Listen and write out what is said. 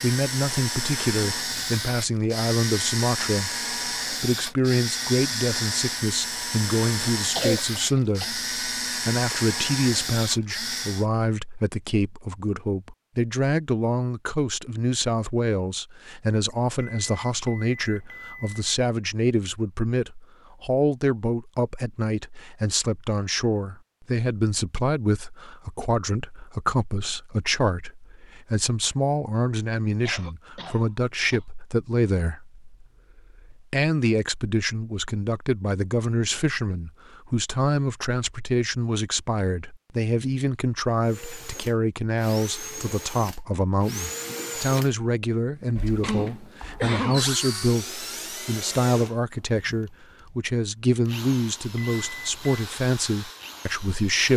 They met nothing particular in passing the island of Sumatra, but experienced great death and sickness in going through the Straits of Sunda, and after a tedious passage arrived at the Cape of Good Hope. They dragged along the coast of New South Wales, and as often as the hostile nature of the savage natives would permit, hauled their boat up at night and slept on shore. They had been supplied with a quadrant, a compass, a chart, and some small arms and ammunition from a Dutch ship that lay there. And the expedition was conducted by the governor's fishermen, whose time of transportation was expired. They have even contrived to carry canals to the top of a mountain. The town is regular and beautiful, and the houses are built in a style of architecture which has given loose to the most sportive fancy with his ship.